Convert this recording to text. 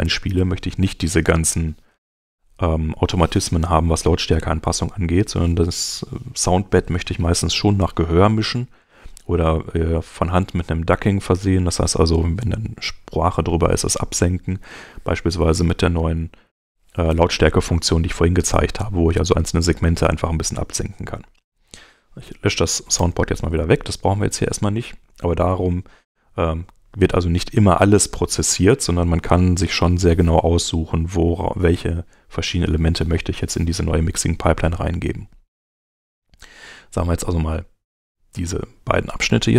einspiele, möchte ich nicht diese ganzen Automatismen haben, was Lautstärkeanpassung angeht, sondern das Soundbed möchte ich meistens schon nach Gehör mischen oder von Hand mit einem Ducking versehen. Das heißt also, wenn dann Sprache drüber ist, das absenken, beispielsweise mit der neuen Lautstärkefunktion, die ich vorhin gezeigt habe, wo ich also einzelne Segmente einfach ein bisschen absenken kann. Ich lösche das Soundboard jetzt mal wieder weg, das brauchen wir jetzt hier erstmal nicht, aber darum wird also nicht immer alles prozessiert, sondern man kann sich schon sehr genau aussuchen, welche verschiedenen Elemente möchte ich jetzt in diese neue Mixing-Pipeline reingeben. Sagen wir jetzt also mal diese beiden Abschnitte hier.